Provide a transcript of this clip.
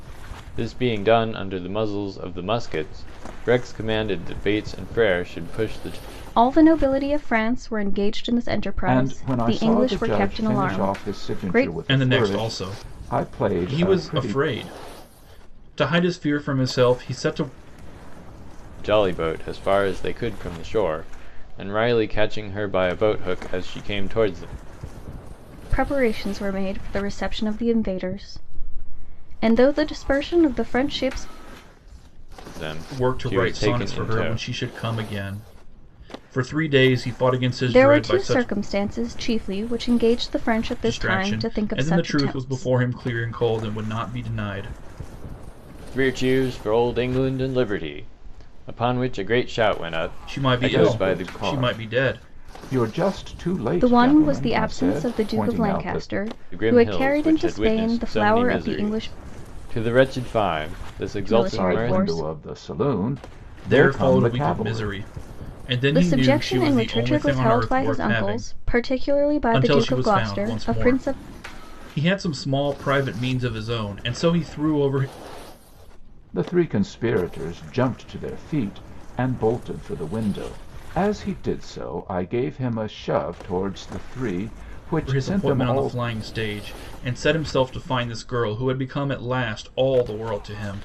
This being done under the muzzles of the muskets, Rex commanded that Bates and Frere should push the... All the nobility of France were engaged in this enterprise. The English were kept in alarm. And the next also. He was afraid. To hide his fear from himself, he set to jolly boat as far as they could from the shore, and Riley catching her by a boat hook as she came towards them. Preparations were made for the reception of the invaders. And though the dispersion of the French ships worked to write sonnets for her when she should come again. For 3 days he fought against his dread by such... There were two circumstances, chiefly, which engaged the French at this time to think of such attempts. And then the truth was before him clear and cold and would not be denied. 3 cheers for old England and liberty, upon which a great shout went up. She might be ill. She might be dead. You're just too late. The one was the absence of the Duke of Lancaster, who had carried into Spain the flower of the English... To the wretched 5, this exulting window of the saloon, there followed a week of misery. And then the subjection in which Richard was held by his uncles, particularly by the Duke of Gloucester, a prince of... He had some small private means of his own, and so he threw over... The 3 conspirators jumped to their feet and bolted for the window. As he did so, I gave him a shove towards the 3, which for his appointment on the flying stage, and set himself to find this girl who had become at last all the world to him.